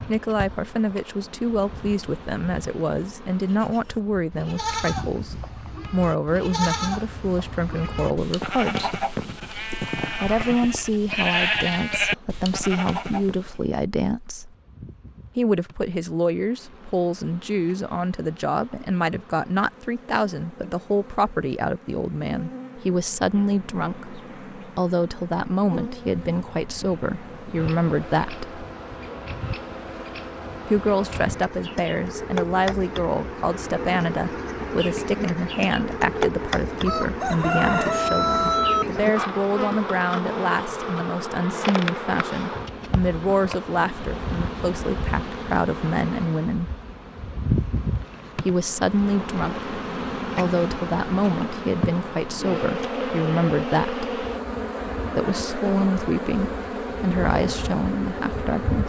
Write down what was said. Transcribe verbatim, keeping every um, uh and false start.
Nikolai Parfenovitch was too well pleased with them as it was, and did not want to worry them with trifles. Moreover, it was nothing but a foolish drunken quarrel over cards. Let everyone see how I dance. Let them see how beautifully I dance. He would have put his lawyers, Poles and Jews onto the job, and might have got not three thousand, but the whole property out of the old man. He was suddenly drunk, although till that moment he had been quite sober. He remembered that. Two girls dressed up as bears, and a lively girl called Stepanida, with a stick in her hand, acted the part of keeper, and began to show them. The bears rolled on the ground at last in the most unseemly fashion, amid roars of laughter from the closely packed crowd of men and women. He was suddenly drunk, although till that moment he had been quite sober. He remembered that. That was swollen with weeping, and her eyes shone in the half-darkness.